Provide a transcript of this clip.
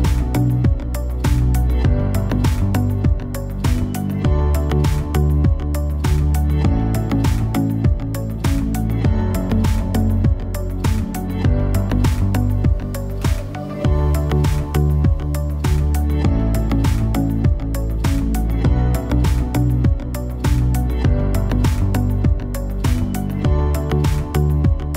(no speech)